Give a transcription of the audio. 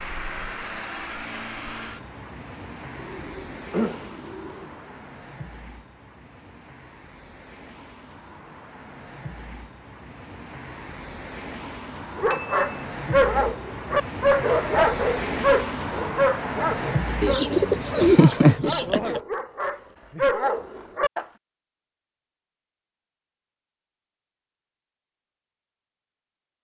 (no speech)